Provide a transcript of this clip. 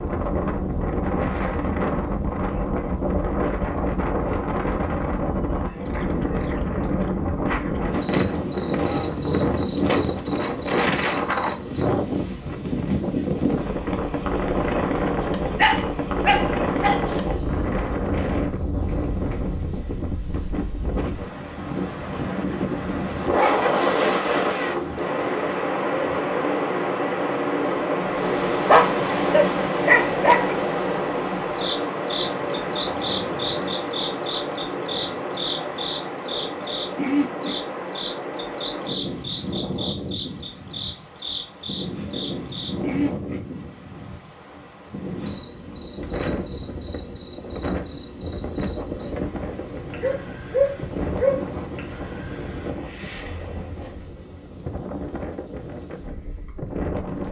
(no speech)